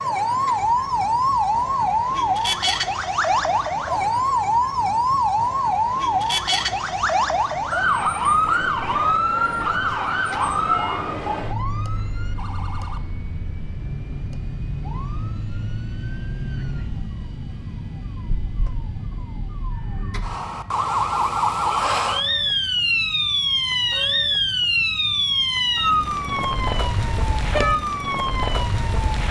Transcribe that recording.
(no speech)